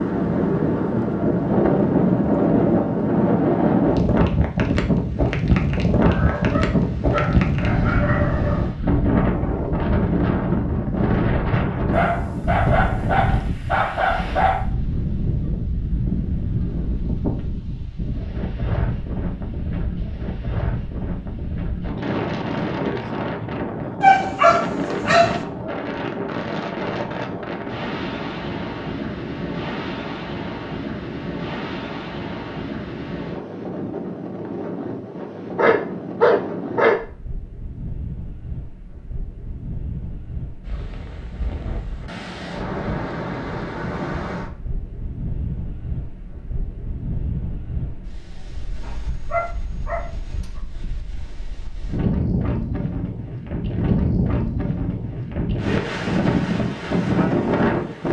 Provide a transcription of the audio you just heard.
(no speech)